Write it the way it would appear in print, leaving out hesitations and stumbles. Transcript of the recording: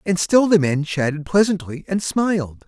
and still the men chatted pleasantly and smiled.